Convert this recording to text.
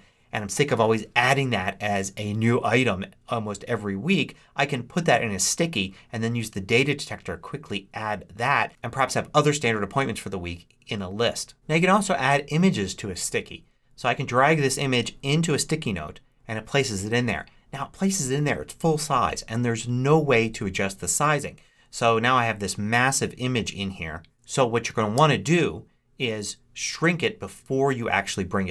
and I'm sick of always adding that as a new item almost every week, I can put that in a sticky and then use the data detector to quickly add that and perhaps have other standard appointments for the week in a list. Now you can also add images to a sticky. So I can drag this image into a sticky note and it places it in there. Now it places it in there. It's full size and there's no way to adjust the sizing. So now I have this massive image in here. So what you're going to want to do is shrink it before you actually bring it